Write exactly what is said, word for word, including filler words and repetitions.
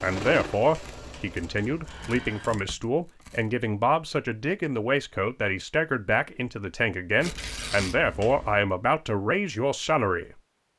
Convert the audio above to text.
And therefore, he continued, leaping from his stool, and giving Bob such a dig in the waistcoat that he staggered back into the tank again, and therefore I am about to raise your salary.